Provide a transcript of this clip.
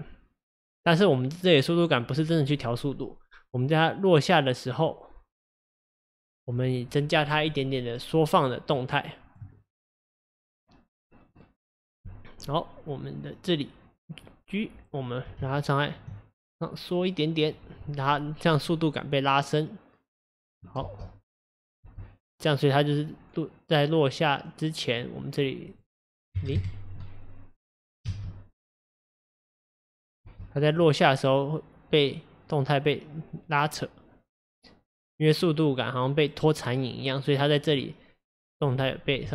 但是我们这里速度感不是真的去调速度，我们在它落下的时候，我们也增加它一点点的缩放的动态。好，我们的这里 G 我们让它上来，缩一点点，它这样速度感被拉伸。好，这样所以它就是在落下之前，我们这里0。它在落下的时候被动态被拉扯，因为速度感好像被拖残影一样，所以它在这里动态被